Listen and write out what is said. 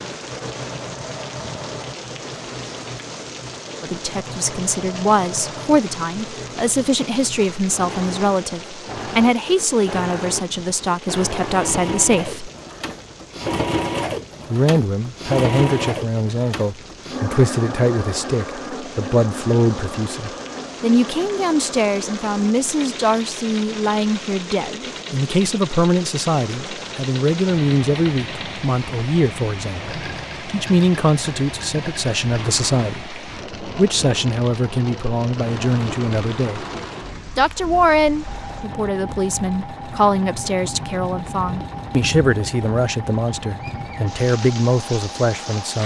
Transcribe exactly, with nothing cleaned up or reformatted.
The detective was considered was, for the time, a sufficient history of himself and his relative, and had hastily gone over such of the stock as was kept outside the safe. Randwim tied a handkerchief around his ankle and twisted it tight with a stick. The blood flowed profusely. Then you came downstairs and found Missus Darcy lying here dead. In the case of a permanent society, having regular meetings every week, month, or year, for example, each meeting constitutes a separate session of the society, which session, however, can be prolonged by adjourning to another day. Doctor Warren, reported the policeman, calling upstairs to Carol and Fong. He shivered to see them rush at the monster and tear big mouthfuls of flesh from its side.